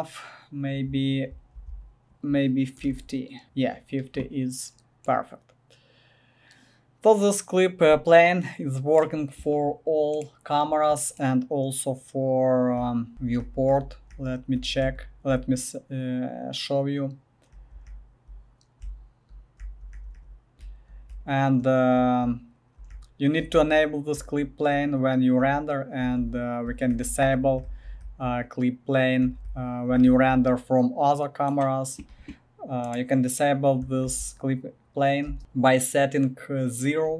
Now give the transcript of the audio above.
maybe 50. Yeah, 50 is perfect. So this clip plane is working for all cameras and also for viewport. Let me check. Let me show you. And you need to enable this clip plane when you render, and we can disable clip plane when you render from other cameras. You can disable this clip plane by setting 0